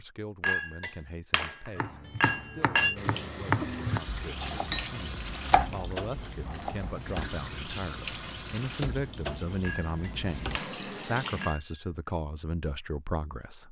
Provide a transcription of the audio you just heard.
skilled workmen can hasten his pace, still while the less skilled can but drop out entirely. Innocent victims of an economic change, sacrifices to the cause of industrial progress.